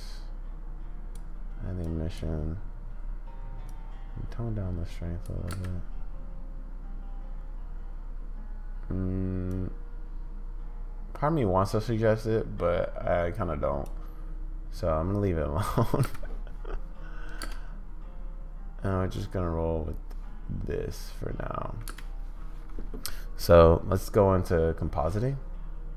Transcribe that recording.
I think mission. Tone down the strength a little bit. Part of me wants to suggest it, but I kind of don't. So I'm gonna leave it alone. And we're just gonna roll with this for now. So let's go into compositing.